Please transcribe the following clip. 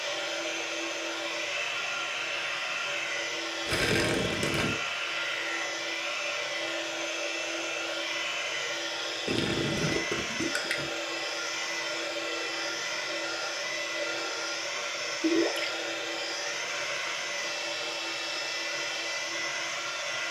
(no speech)